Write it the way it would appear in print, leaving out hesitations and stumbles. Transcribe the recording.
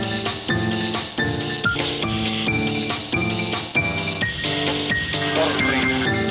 (no speech)